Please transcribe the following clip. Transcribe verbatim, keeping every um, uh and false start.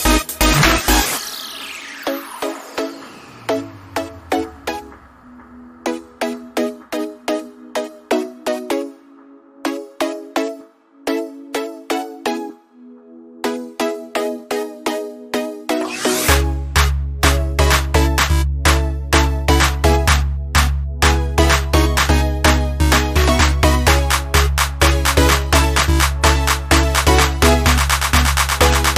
(no speech)